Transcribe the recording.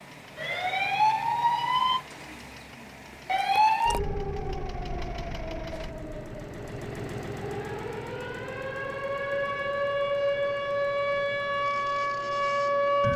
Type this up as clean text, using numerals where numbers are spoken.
(no speech)